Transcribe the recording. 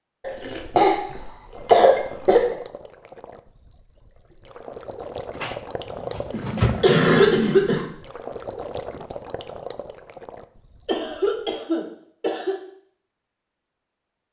(no speech)